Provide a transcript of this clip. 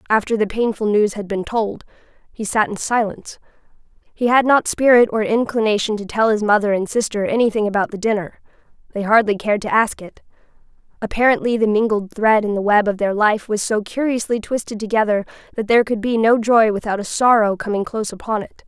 After the painful news had been told, he sat in silence. He had not spirit or inclination to tell his mother and sister anything about the dinner. They hardly cared to ask it. Apparently, the mingled thread in the web of their life was so curiously twisted together that there could be no joy without a sorrow coming close upon it.